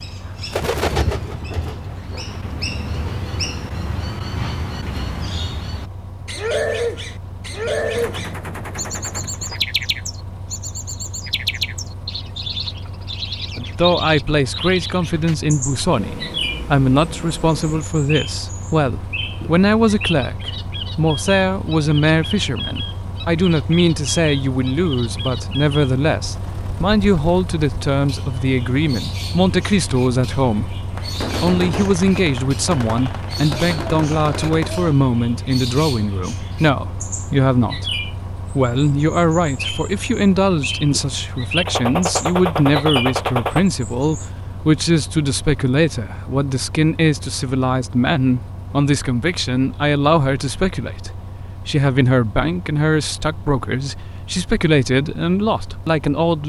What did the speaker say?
Though I place great confidence in Busoni, I'm not responsible for this. Well, when I was a clerk, Morcerf was a mere fisherman. I do not mean to say you will lose, but nevertheless, mind you hold to the terms of the agreement. Monte Cristo was at home. Only he was engaged with someone and begged Danglars to wait for a moment in the drawing room. No, you have not. Well, you are right, for if you indulged in such reflections, you would never risk your principle, which is to the speculator what the skin is to civilized men. On this conviction, I allow her to speculate. She have in her bank and her stockbrokers. She speculated and lost, like an old